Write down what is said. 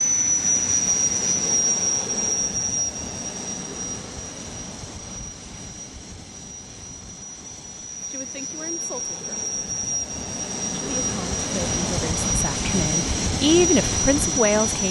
She would think you were insulting her. This afternoon, even if the Prince of Wales came